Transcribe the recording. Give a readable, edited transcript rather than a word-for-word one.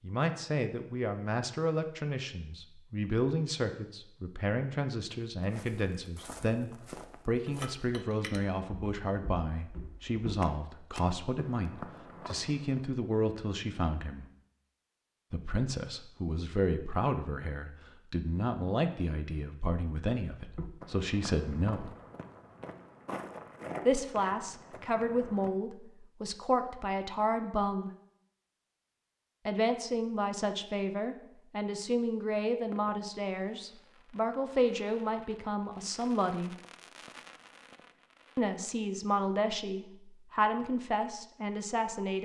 You might say that we are master electronicians, rebuilding circuits, repairing transistors and condensers. Then, breaking a sprig of rosemary off a bush hard by, she resolved, cost what it might, to seek him through the world till she found him. The princess, who was very proud of her hair, did not like the idea of parting with any of it, so she said no. This flask, covered with mold, was corked by a tarred bung. Advancing by such favor, and assuming grave and modest airs, Barkilphedro might become a somebody. Una seized Monaldeschi, had him confessed and assassinated.